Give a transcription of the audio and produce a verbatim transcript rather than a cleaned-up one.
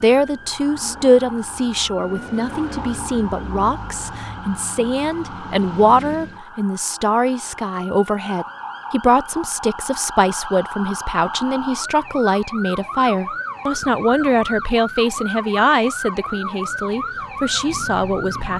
There the two stood on the seashore with nothing to be seen but rocks and sand and water and the starry sky overhead. He brought some sticks of spicewood from his pouch, and then he struck a light and made a fire. "Must not wonder at her pale face and heavy eyes," said the queen hastily, for she saw what was passing.